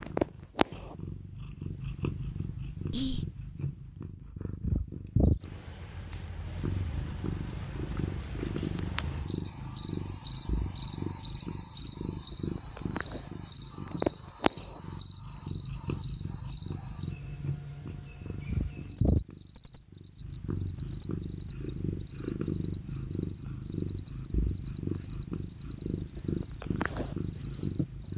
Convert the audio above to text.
(no speech)